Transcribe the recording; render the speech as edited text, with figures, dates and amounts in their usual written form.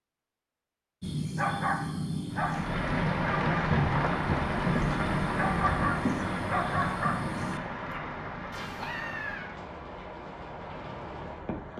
(no speech)